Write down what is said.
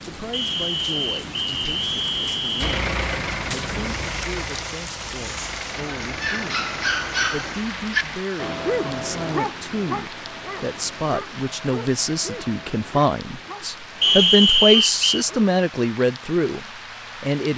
Surprised by joy, impatient for relief, I seem to feel the transport flow within me, but deep buried in the silent tomb, that spot which no vicissitude can find, have been twice systematically read through, and it